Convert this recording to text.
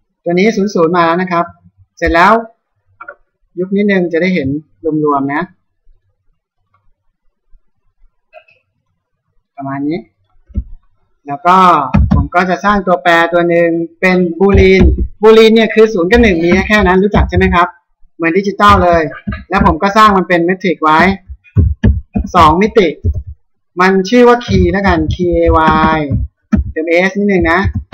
ตัวนี้00มาแล้วนะครับเสร็จแล้วยุบนิดนึงจะได้เห็นรวมๆนะประมาณนี้แล้วก็ผมก็จะสร้างตัวแปรตัวหนึ่งเป็นบูลีนเนี่ยคือ0 กับ 1มีแค่นั้นรู้จักใช่ไหมครับเหมือนดิจิตอลเลยแล้วผมก็สร้างมันเป็นเมทริกไว้2มิติมันชื่อว่า key แล้วกัน key dy เติม s นิดนึงนะ